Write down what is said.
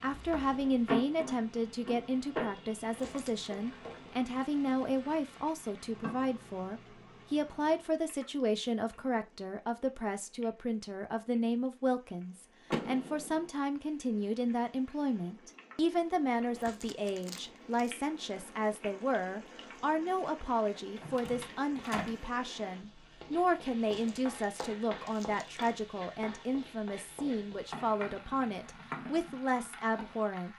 After having in vain attempted to get into practice as a physician, and having now a wife also to provide for, he applied for the situation of corrector of the press to a printer of the name of Wilkins, and for some time continued in that employment. Even the manners of the age, licentious as they were, are no apology for this unhappy passion, nor can they induce us to look on that tragical and infamous scene which followed upon it with less abhorrence.